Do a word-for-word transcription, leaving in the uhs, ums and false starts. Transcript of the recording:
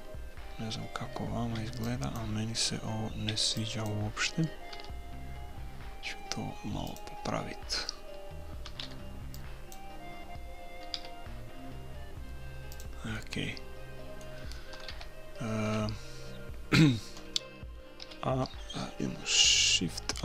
Ne znam kako vama izgleda, ali meni se ovo ne sviđa uopšte. Ću to malo popraviti. Ok. Uh, a, idemo shift